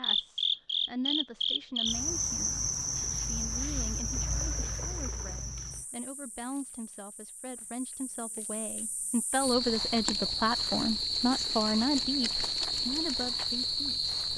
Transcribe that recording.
gas, and then at the station a man came up, being reeling, and he tried to follow Fred, then overbalanced himself as Fred wrenched himself away, and fell over this edge of the platform, not far, not deep, not above 3 feet.